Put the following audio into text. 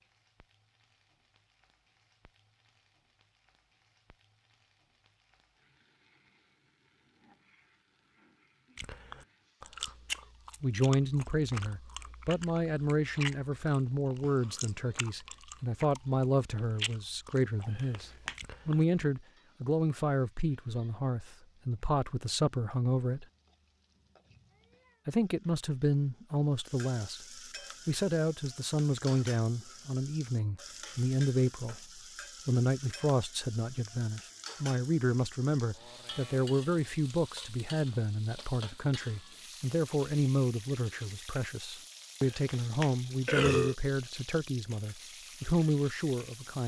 We joined in praising her, but my admiration never found more words than Turkey's, and I thought my love to her was greater than his. When we entered, a glowing fire of peat was on the hearth, and the pot with the supper hung over it. I think it must have been almost the last. We set out as the sun was going down on an evening in the end of April, when the nightly frosts had not yet vanished. My reader must remember that there were very few books to be had then in that part of the country, and therefore any mode of literature was precious. We had taken her home, we generally repaired to Turkey's mother, with whom we were sure of a kind